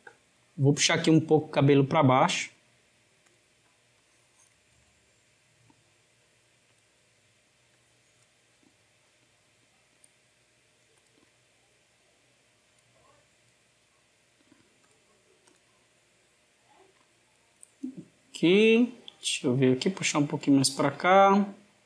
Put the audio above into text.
Vou puxar aqui um pouco o cabelo para baixo. Aqui, deixa eu ver aqui, puxar um pouquinho mais para cá.